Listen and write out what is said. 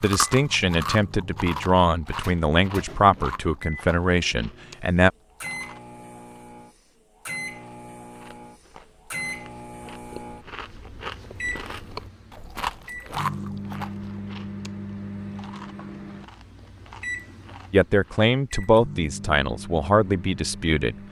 The distinction attempted to be drawn between the language proper to a confederation and that yet their claim to both these titles will hardly be disputed.